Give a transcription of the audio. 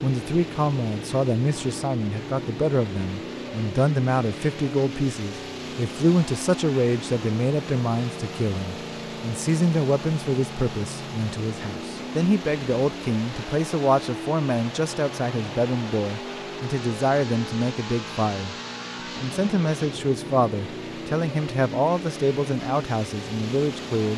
When the 3 comrades saw that Mr. Simon had got the better of them and done them out of 50 gold pieces, they flew into such a rage that they made up their minds to kill him, and seizing their weapons for this purpose, went to his house. Then he begged the old king to place a watch of 4 men just outside his bedroom door, and to desire them to make a big fire, and sent a message to his father, telling him to have all the stables and outhouses in the village cleared